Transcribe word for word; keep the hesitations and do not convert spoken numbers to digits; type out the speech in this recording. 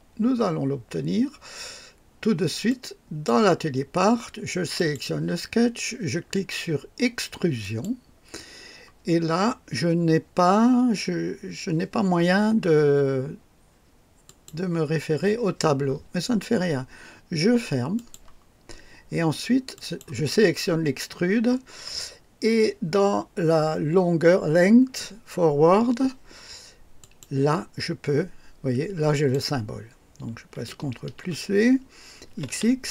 Nous allons l'obtenir tout de suite dans l'atelier Part. Je sélectionne le sketch, je clique sur Extrusion. Et là, je n'ai pas, je, je n'ai pas moyen de, de me référer au tableau. Mais ça ne fait rien. Je ferme. Et ensuite, je sélectionne l'extrude. Et dans la longueur, length, forward, là, je peux, vous voyez, là j'ai le symbole. Donc je presse contrôle plus V, X X,